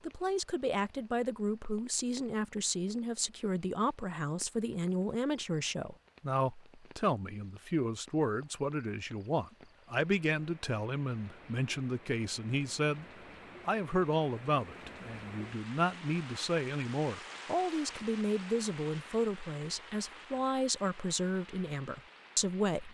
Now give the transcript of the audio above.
The plays could be acted by the group who, season after season, have secured the Opera House for the annual amateur show. Now, tell me in the fewest words what it is you want. I began to tell him and mentioned the case, and he said, I have heard all about it, and you do not need to say any more. All these can be made visible in photoplays as flies are preserved in amber. Way.